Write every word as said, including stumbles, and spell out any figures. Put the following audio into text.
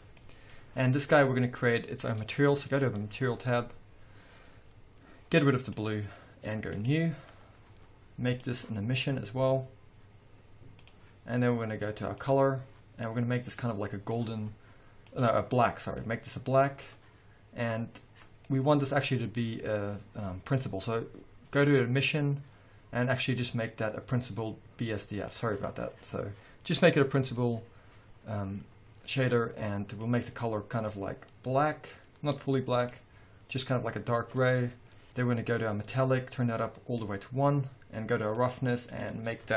And this guy we're going to create its own material, so go to the Material tab, get rid of the blue and go New. Make this an emission as well. And then we're going to go to our color, and we're going to make this kind of like a golden, no, a black, sorry, make this a black. And we want this actually to be a um, principal. So go to emission and actually just make that a principal B S D F. Sorry about that. So just make it a principal um, shader, and we'll make the color kind of like black, not fully black, just kind of like a dark gray. Then we're going to go to our metallic, turn that up all the way to one, and go to our roughness and make that